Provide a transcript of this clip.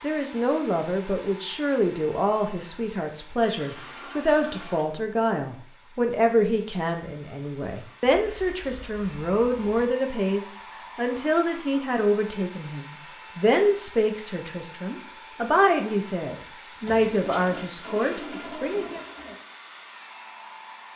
There is no lover but would surely do all his sweetheart's pleasure without default or guile, whenever he can in any way. Then Sir Tristram rode more than apace, until that he had overtaken him. Then spake Sir Tristram: "Abide," he said, "knight of Arthur's court, bring